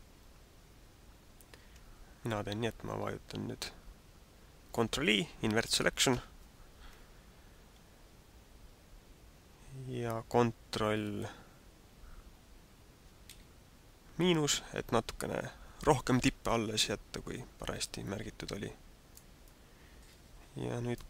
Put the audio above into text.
mina teen nii, et ma vajutan nüüd Ctrl-I, Invert Selection ja Ctrl-, et natukene rohkem tippe alles jätta, kui parajasti märgitud oli. Ja nüüd